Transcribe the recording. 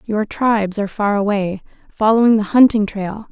Your tribes are far away, following the hunting trail.